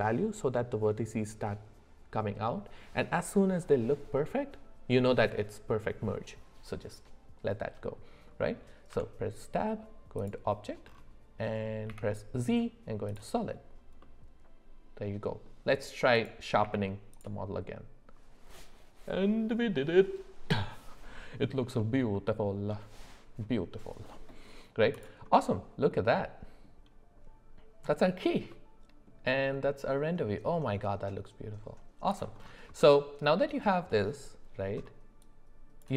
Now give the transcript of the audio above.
value so that the vertices start coming out, and as soon as they look perfect, you know that it's perfect merge. So just let that go, right? So press tab, go into object, and press Z and go into solid. There you go. Let's try sharpening the model again. And we did it. It looks so beautiful, beautiful, right? Awesome, look at that. That's our key, and that's our render view. Oh my God, that looks beautiful. Awesome. So now that you have this, right,